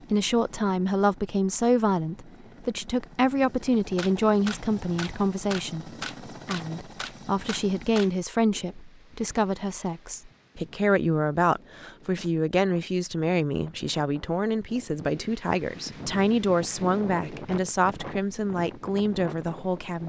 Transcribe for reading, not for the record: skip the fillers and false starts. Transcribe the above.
In a short time her love became so violent that she took every opportunity of enjoying his company and conversation, and, after she had gained his friendship, discovered her sex. "Take care what you are about, for if you again refuse to marry me, she shall be torn in pieces by 2 tigers." The tiny door swung back, and a soft crimson light gleamed over the whole cabinet.